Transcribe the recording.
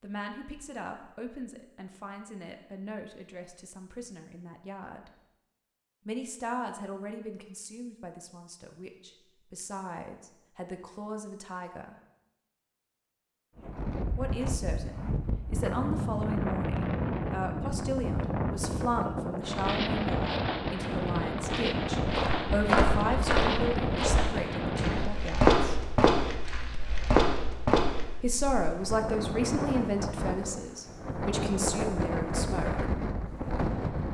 The man who picks it up opens it and finds in it a note addressed to some prisoner in that yard. Many stars had already been consumed by this monster, which, besides, had the claws of a tiger. What is certain is that on the following morning, a postilion was flung from the Charlemagne yard into the Lion's Ditch, over the 5-story building which separated the two courtyards. His sorrow was like those recently invented furnaces, which consume their own smoke.